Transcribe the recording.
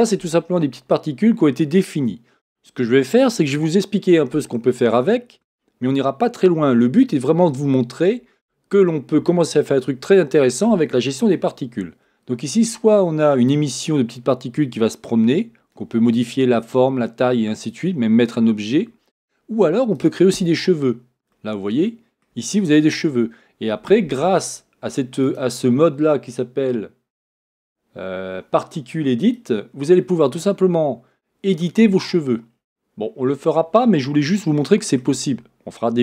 C'est tout simplement des petites particules qui ont été définies. Ce que je vais faire, c'est que je vais vous expliquer un peu ce qu'on peut faire avec, mais on n'ira pas très loin. Le but est vraiment de vous montrer que l'on peut commencer à faire un truc très intéressant avec la gestion des particules. Donc ici, soit on a une émission de petites particules qui va se promener, qu'on peut modifier la forme, la taille et ainsi de suite, même mettre un objet, ou alors on peut créer aussi des cheveux. Là, vous voyez, ici vous avez des cheveux. Et après, grâce à ce mode-là qui s'appelle Particules Edit, vous allez pouvoir tout simplement éditer vos cheveux. Bon, on ne le fera pas, mais je voulais juste vous montrer que c'est possible. On fera des